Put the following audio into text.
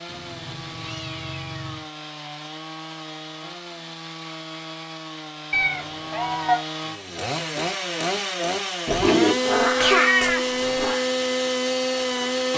Cat.